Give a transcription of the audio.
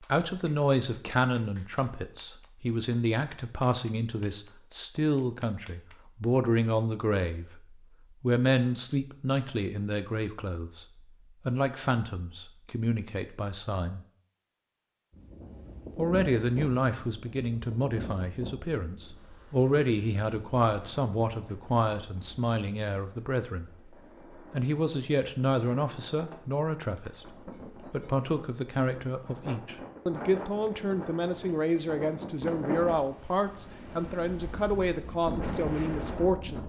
Out of the noise of cannon and trumpets, he was in the act of passing into this still country, bordering on the grave, where men sleep nightly in their grave clothes, and like phantoms communicate by sign. Already the new life was beginning to modify his appearance. Already he had acquired somewhat of the quiet and smiling air of the brethren, and he was as yet neither an officer nor a Trappist, but partook of the character of each. When Githon turned the menacing razor against his own virile parts and threatened to cut away the cause of so many misfortunes,